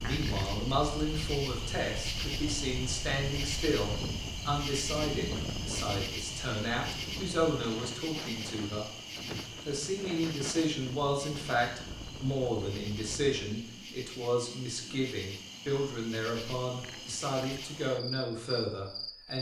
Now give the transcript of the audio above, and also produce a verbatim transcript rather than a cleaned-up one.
Meanwhile, the muslin form of Tess could be seen standing still, undecided, beside Miss Turnout, whose owner was talking to her. Her seeming indecision was, in fact, more than indecision. It was misgiving. Bildred thereupon decided to go no further.